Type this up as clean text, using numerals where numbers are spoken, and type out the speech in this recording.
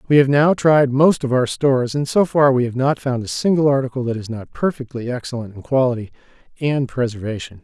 We have now tried most of our stores, and so far we have not found a single article that is not perfectly excellent in quality and preservation.